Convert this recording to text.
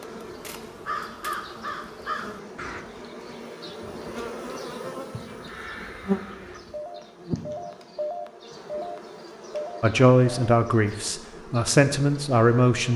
Our joys and our griefs, our sentiments, our emotions,